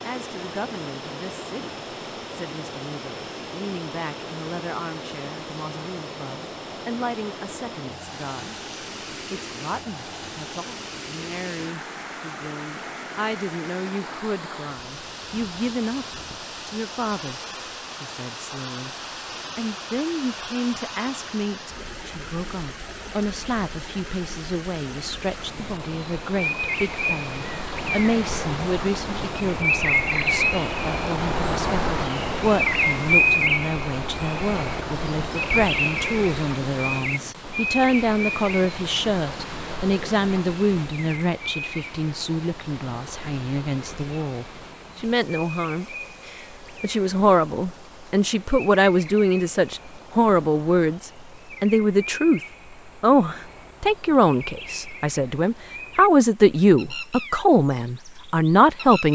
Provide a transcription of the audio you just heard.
as to the government of this city," said Mr. Newberry, leaning back in the leather armchair at the Mausoleum Club and lighting a second cigar, "it's rotten, that's all." "Mary," he groaned, "I didn't know you could cry. You've given up your father," he said slowly. "And then you came to ask me " She broke off. On a slab a few paces away was stretched the body of a great big fellow, a mason who had recently killed himself on the spot by falling from a scaffolding. Workmen looked on their way to their work, with a loaf of bread and tools under their arms. He turned down the collar of his shirt and examined the wound in a wretched 15-sou looking-glass hanging against the wall. "She meant no harm, but she was horrible, and she put what I was doing into such horrible words, and they were the truth. Oh, take your own case," I said to him. "How is it that you, a coal man, are not helping